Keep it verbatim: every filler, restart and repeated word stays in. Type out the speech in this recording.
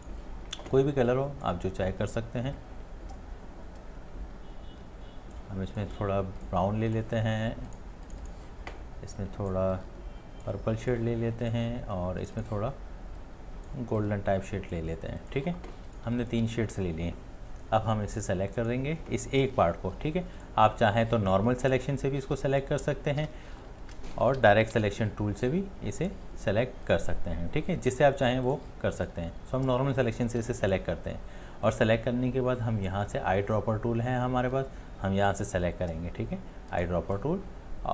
कोई भी कलर हो आप जो चाहे कर सकते हैं। हम इसमें थोड़ा ब्राउन ले लेते हैं, इसमें थोड़ा पर्पल शेड ले लेते हैं और इसमें थोड़ा गोल्डन टाइप शेड ले लेते हैं। ठीक है, हमने तीन शेड्स ले लिए। अब हम इसे सेलेक्ट कर देंगे इस एक पार्ट को। ठीक है, आप चाहें तो नॉर्मल सिलेक्शन से भी इसको सेलेक्ट कर सकते हैं और डायरेक्ट सिलेक्शन टूल से भी इसे सेलेक्ट कर सकते हैं। ठीक है, जिससे आप चाहें वो कर सकते हैं। सो हम नॉर्मल सिलेक्शन से इसे सेलेक्ट करते हैं और सेलेक्ट करने के बाद हम यहाँ से आई ड्रॉपर टूल है हमारे पास, हम यहाँ से सेलेक्ट करेंगे। ठीक है, आई ड्रॉपर टूल